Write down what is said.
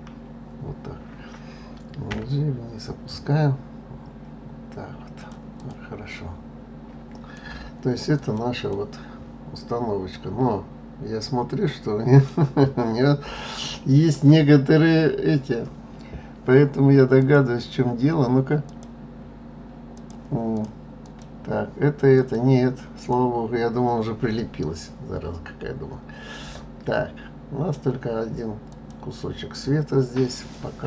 Вот так. Вниз опускаем. Так вот. Хорошо. То есть это наша вот установочка. Но я смотрю, что у нее есть некоторые эти. Поэтому я догадываюсь, в чем дело. Ну-ка. Так, это нет. Слава богу, я думал, уже прилепилась. Зараза какая, думаю. Так, у нас только один кусочек света здесь. Пока.